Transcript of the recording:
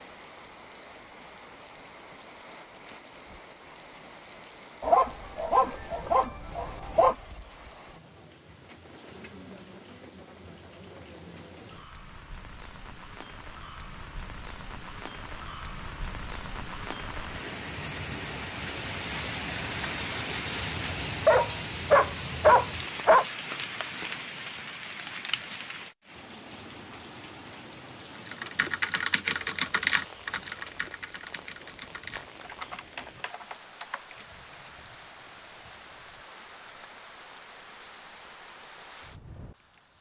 (no speech)